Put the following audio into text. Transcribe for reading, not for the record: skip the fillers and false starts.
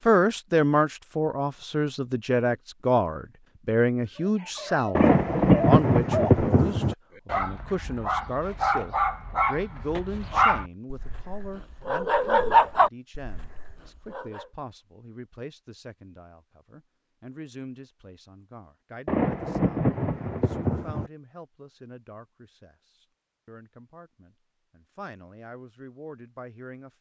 First, there marched 4 officers of the Jedak's guard, bearing a huge salver, on which reposed, on a cushion of scarlet silk, a great golden chain with a collar and padlock at each end. As quickly as possible he replaced the second dial cover and resumed his place on guard. Guided by the sound, I soon found him helpless in a dark recess and compartment, and finally I was rewarded by hearing a